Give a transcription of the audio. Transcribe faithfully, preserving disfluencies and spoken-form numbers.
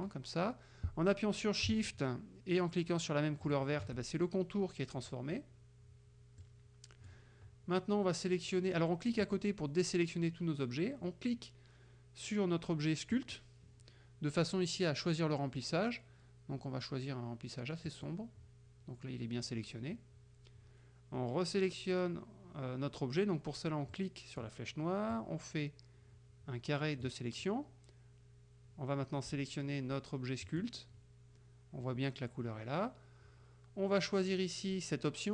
comme ça. En appuyant sur Shift et en cliquant sur la même couleur verte, eh ben c'est le contour qui est transformé. Maintenant, on va sélectionner... Alors, on clique à côté pour désélectionner tous nos objets. On clique sur notre objet sculpte, de façon ici à choisir le remplissage. Donc, on va choisir un remplissage assez sombre. Donc là, il est bien sélectionné. On resélectionne euh, notre objet. Donc, pour cela, on clique sur la flèche noire. On fait un carré de sélection. On va maintenant sélectionner notre objet sculpte. On voit bien que la couleur est là. On va choisir ici cette option.